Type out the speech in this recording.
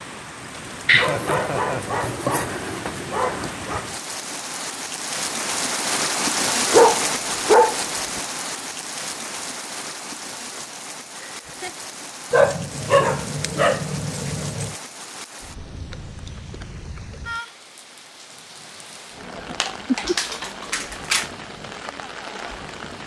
(no speech)